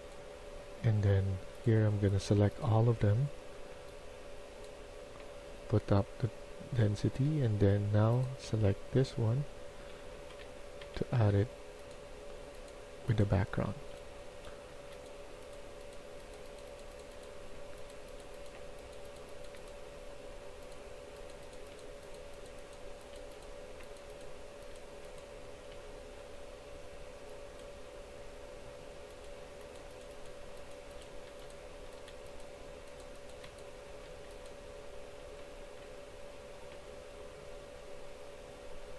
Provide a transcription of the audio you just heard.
and then here I'm gonna select all of them, put up the density, and then now select this one to add it with the background.